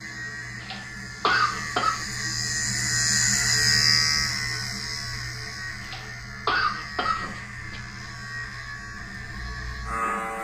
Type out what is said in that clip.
(no speech)